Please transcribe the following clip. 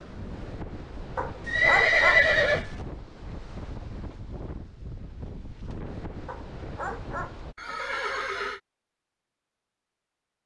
(no speech)